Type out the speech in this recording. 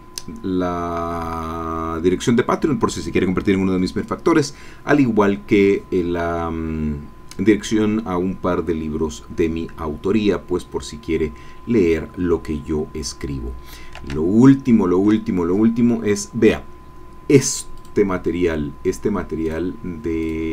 la dirección de Patreon por si se quiere convertir en uno de mis benefactores, al igual que la dirección a un par de libros de mi autoría, pues por si quiere leer lo que yo escribo. Lo último es, vea, este material de